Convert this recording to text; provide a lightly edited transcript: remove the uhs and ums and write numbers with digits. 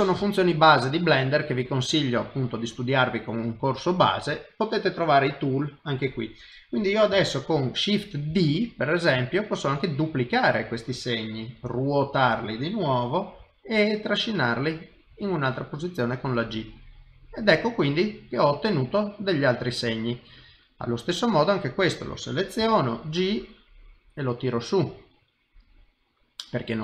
Sono funzioni base di Blender che vi consiglio appunto di studiarvi con un corso base. Potete trovare i tool anche qui. Quindi io adesso con Shift D, per esempio, posso anche duplicare questi segni, ruotarli di nuovo e trascinarli in un'altra posizione con la G. Ed ecco quindi che ho ottenuto degli altri segni. Allo stesso modo anche questo lo seleziono, G, e lo tiro su, perché non